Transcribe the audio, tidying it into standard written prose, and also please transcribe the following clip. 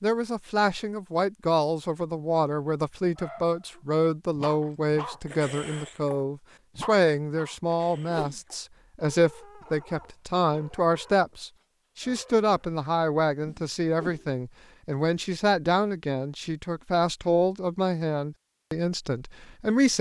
There was a flashing of white gulls over the water where the fleet of boats rode the low waves together in the cove, swaying their small masts as if they kept time to our steps. She stood up in the high wagon to see everything, and when she sat down again she took fast hold of my hand the instant, and we